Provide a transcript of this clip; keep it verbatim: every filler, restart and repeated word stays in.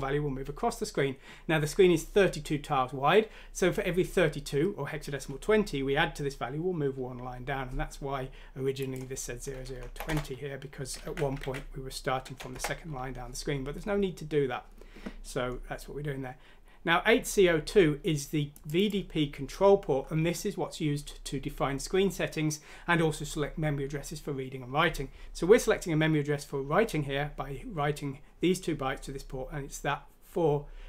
value will move across the screen. Now the screen is thirty-two tiles wide, so for every thirty-two or hexadecimal twenty we add to this value, we'll move one line down, and that's why originally this said zero zero twenty here, because at one point we were starting from the second line down the screen, but there's no need to do that. So that's what we're doing there. Now eight C zero two is the V D P control port, and this is what's used to define screen settings and also select memory addresses for reading and writing. So we're selecting a memory address for writing here by writing these two bytes to this port, and it's that four